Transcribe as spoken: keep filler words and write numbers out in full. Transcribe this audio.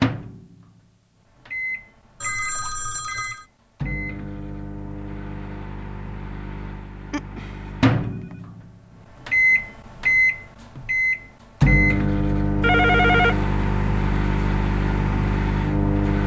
(no speech)